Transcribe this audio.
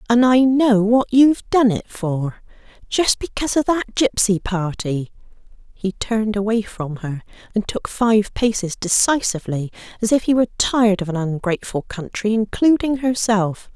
and I know what you've done it for, just because of that gypsy party." He turned away from her and took 5 paces decisively, as if he were tired of an ungrateful country, including herself.